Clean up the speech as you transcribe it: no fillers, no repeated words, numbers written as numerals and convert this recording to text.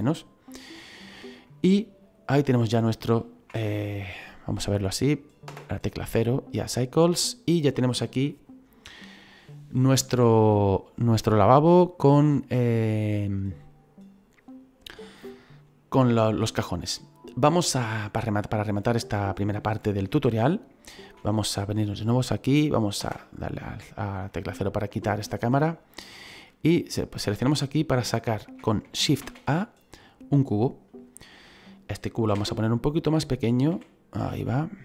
menos. Y ahí tenemos ya nuestro, vamos a verlo así, la tecla 0 y a Cycles. Y ya tenemos aquí nuestro lavabo con los cajones. Vamos para rematar esta primera parte del tutorial, vamos a venirnos de nuevo aquí, vamos a darle a la tecla 0 para quitar esta cámara y pues seleccionamos aquí para sacar con Shift A un cubo. Este cubo lo vamos a poner un poquito más pequeño, ahí va,